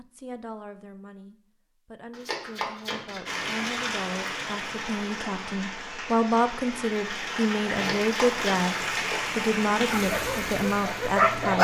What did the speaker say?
not see $1 of their money, but understood he had about $100 back to paying the captain. While Bob considered he made a very good grab, he did not admit that the amount was out of price.